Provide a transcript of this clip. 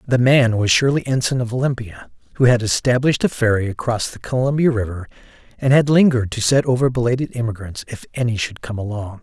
The man was Shirley Ensign of Olympia, who had established a ferry across the Columbia River and had lingered to set over belated immigrants if any should come along.